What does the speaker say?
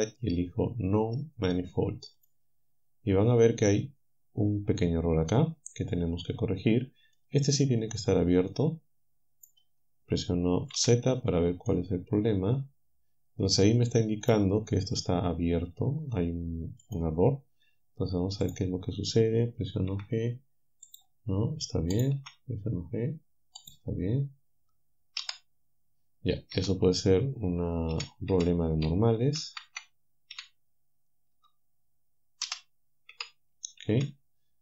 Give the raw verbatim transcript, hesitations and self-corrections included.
y elijo No Manifold. Y van a ver que hay un pequeño error acá que tenemos que corregir. Este sí tiene que estar abierto. Presiono Z para ver cuál es el problema. Entonces ahí me está indicando que esto está abierto. Hay un, un error. Entonces vamos a ver qué es lo que sucede. Presiono G. No, está bien. Presiono G. Está bien. Ya, eso puede ser una, un problema de normales. Ok.